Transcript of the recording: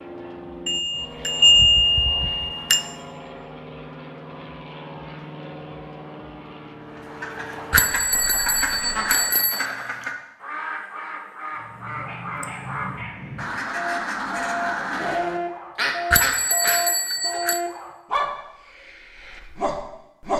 (no speech)